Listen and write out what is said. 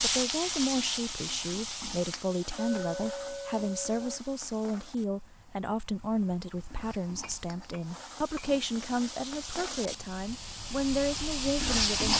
but there was a more shapely shoe, made of fully tanned leather, having serviceable sole and heel, and often ornamented with patterns stamped in. Publication comes at an appropriate time, when there is an awakening within